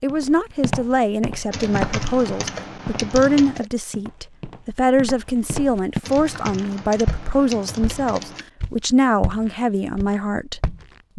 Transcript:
It was not his delay in accepting my proposals, but the burden of deceit, the fetters of concealment forced on me by the proposals themselves, which now hung heavy on my heart.